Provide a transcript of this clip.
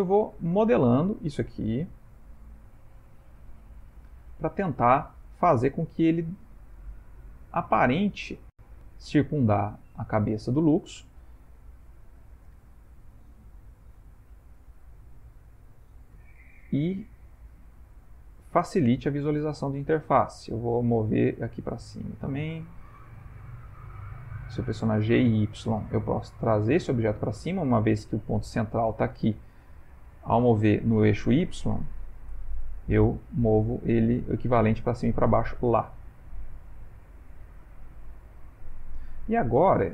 Eu vou modelando isso aqui para tentar fazer com que ele aparente circundar a cabeça do Lux. E facilite a visualização de interface. Eu vou mover aqui para cima também. Se eu pressionar G e Y, eu posso trazer esse objeto para cima, uma vez que o ponto central está aqui. Ao mover no eixo Y, eu movo ele equivalente para cima e para baixo lá. E agora,